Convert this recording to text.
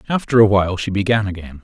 After a while she began again.